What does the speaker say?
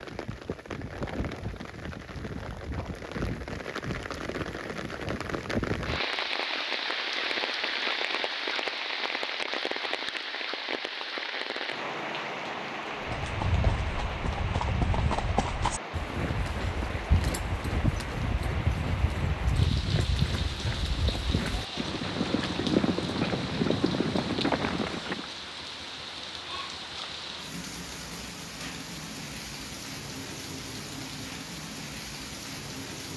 (no speech)